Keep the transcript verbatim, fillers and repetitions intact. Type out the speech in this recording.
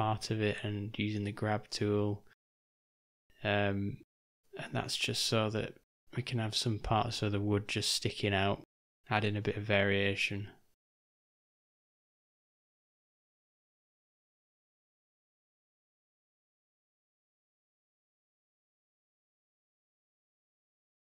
part of it and using the grab tool. Um, and that's just so that we can have some parts of the wood just sticking out, adding a bit of variation.